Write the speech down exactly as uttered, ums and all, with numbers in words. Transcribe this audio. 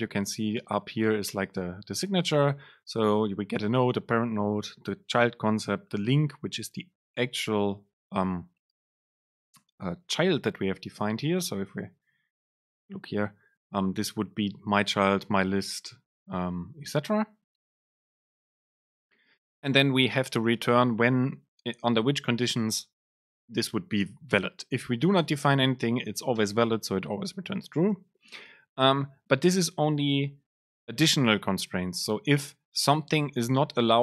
you can see up here is like the, the signature. So we get a node, a parent node, the child concept, the link, which is the actual um, uh, child that we have defined here. So if we look here, um, this would be my child, my list, um, et cetera. And then we have to return when, under which conditions this would be valid. If we do not define anything, it's always valid, so it always returns true. Um, but this is only additional constraints. So if something is not allowed